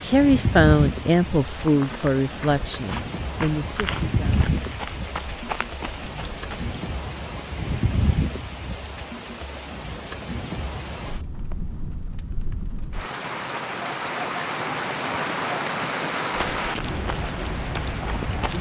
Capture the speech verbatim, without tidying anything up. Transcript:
Terry found ample food for reflection in the fifty dollars.